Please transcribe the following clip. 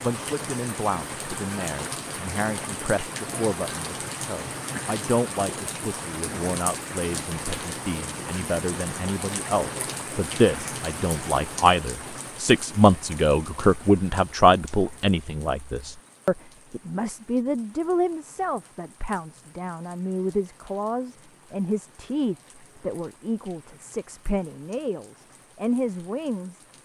When Flickton and Blount was in there, and Harrington pressed the 4 button with his toe. I don't like this foolery of worn-out slaves and petty thieves any better than anybody else, but this I don't like either. 6 months ago, Kirk wouldn't have tried to pull anything like this. It must be the devil himself that pounced down on me with his claws, and his teeth that were equal to 6-penny nails, and his wings